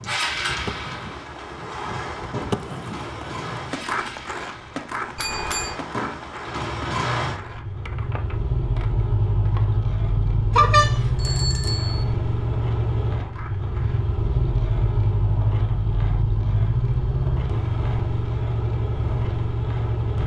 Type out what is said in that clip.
(no speech)